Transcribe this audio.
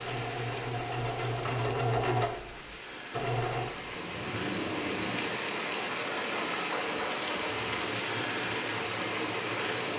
(no speech)